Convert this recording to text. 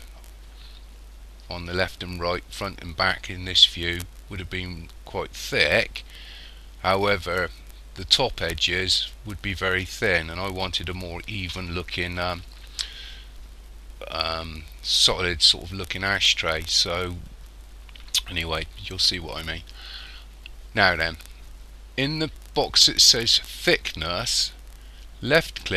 on the left and right, front and back in this view would have been quite thick. However, the top edges would be very thin, and I wanted a more even looking solid sort of looking ashtray. So anyway, you'll see what I mean. Now then, in the box it says thickness, left click